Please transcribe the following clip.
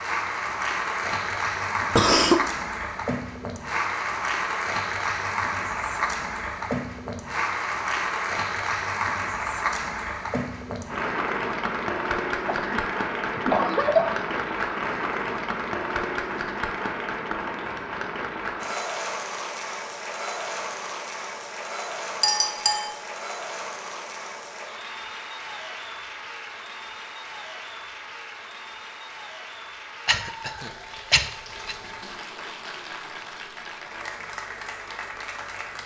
(no speech)